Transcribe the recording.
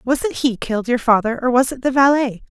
Was it he killed your father, or was it the valet?